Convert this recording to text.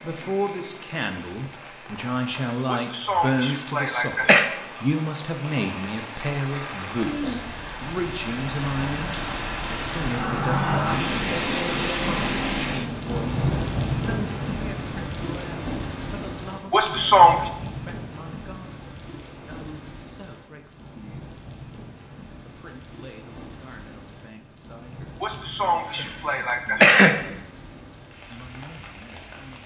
Before this candle, which I shall light, burns to the socket, you must have made me a pair of boots, reaching to my knees. As soon as the darkness ceases, let me know your mind, sing the voice. Don't forget Bethlehem, for the love of What's the song? Back my garment. I'm so grateful to you. The prince laid a little garment on the bank beside her. What's the song that you play like that? My name is